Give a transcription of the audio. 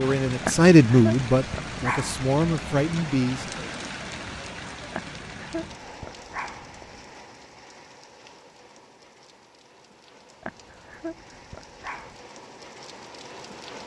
We're in an excited mood, but like a swarm of frightened bees.